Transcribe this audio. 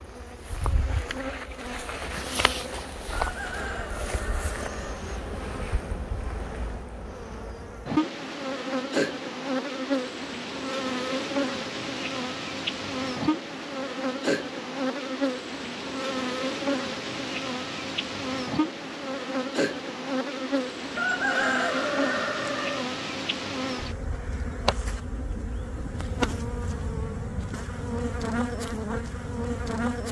(no speech)